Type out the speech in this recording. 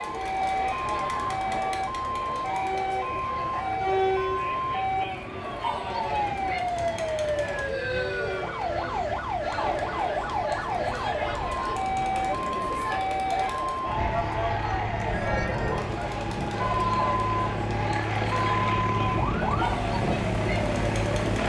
(no speech)